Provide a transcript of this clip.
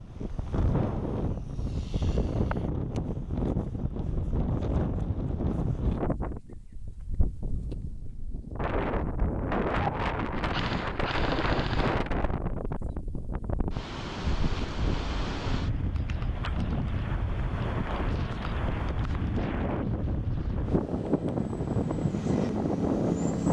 (no speech)